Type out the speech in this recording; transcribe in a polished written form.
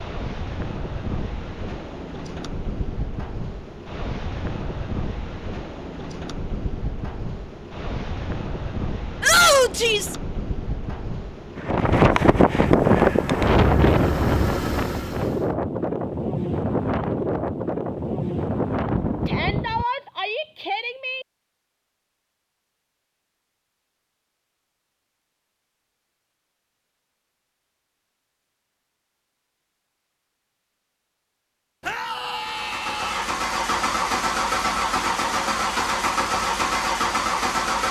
Oh, jeez! $10? Are you kidding me?